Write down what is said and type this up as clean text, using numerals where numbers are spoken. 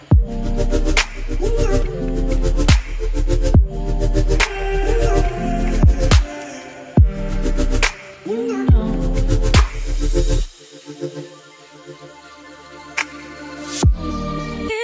(no speech)